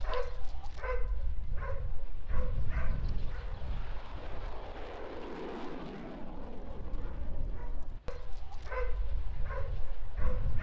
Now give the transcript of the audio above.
(no speech)